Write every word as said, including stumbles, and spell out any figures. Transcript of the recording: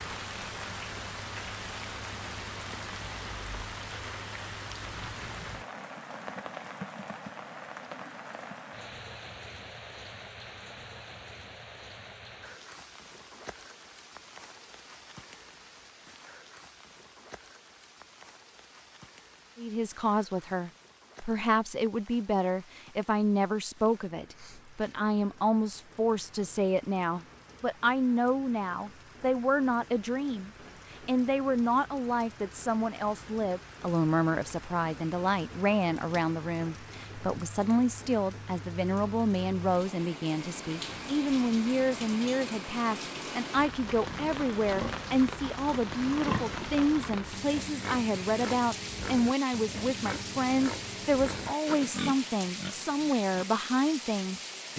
plead his cause with her. Perhaps it would be better if I never spoke of it, but I am almost forced to say it now. But I know now they were not a dream, and they were not a life that someone else lived. A low murmur of surprise and delight ran around the room, but was suddenly stilled as the venerable man rose and began to speak. Even when years and years had passed, and I could go everywhere and see all the beautiful things and places I had read about, and when I was with my friends, there was always something, somewhere, behind things.